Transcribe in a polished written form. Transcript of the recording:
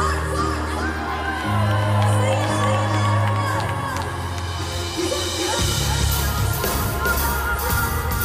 (no speech)